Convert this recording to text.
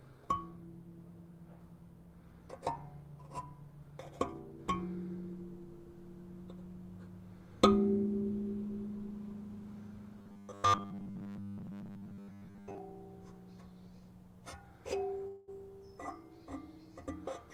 (no speech)